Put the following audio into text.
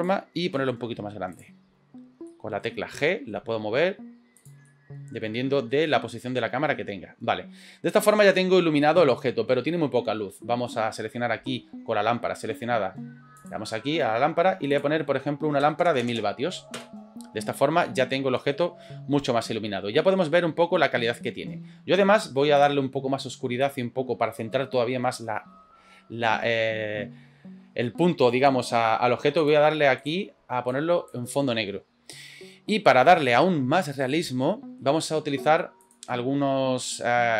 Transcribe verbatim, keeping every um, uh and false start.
y ponerlo un poquito más grande. Con la tecla G la puedo mover dependiendo de la posición de la cámara que tenga. Vale, de esta forma ya tengo iluminado el objeto, pero tiene muy poca luz. Vamos a seleccionar aquí con la lámpara seleccionada. Le damos aquí a la lámpara y le voy a poner, por ejemplo, una lámpara de mil vatios. De esta forma ya tengo el objeto mucho más iluminado. Ya podemos ver un poco la calidad que tiene. Yo además voy a darle un poco más oscuridad y un poco para centrar todavía más la, la, eh, el punto, digamos, a, al objeto. Voy a darle aquí a ponerlo en fondo negro. Y para darle aún más realismo vamos a utilizar algunos, eh,